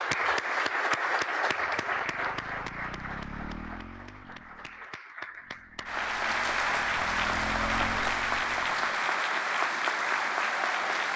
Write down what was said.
(no speech)